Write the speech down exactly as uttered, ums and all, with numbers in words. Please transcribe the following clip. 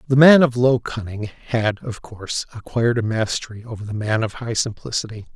The man of low cunning had, of course, acquired a mastery over the man of high simplicity.